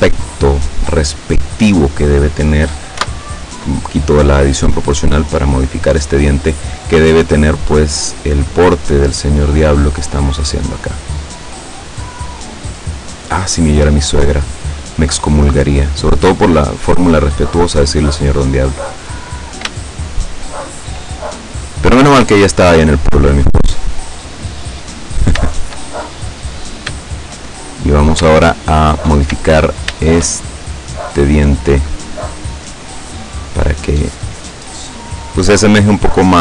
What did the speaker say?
aspecto respectivo que debe tener. Quito la adición proporcional para modificar este diente, que debe tener pues el porte del señor diablo que estamos haciendo acá. Si me oyera mi suegra me excomulgaría, sobre todo por la fórmula respetuosa de decirle señor don diablo. Pero menos mal que ella está ahí en el pueblo de mi esposa. Y vamos ahora a modificar este diente para que pues se asemeje un poco más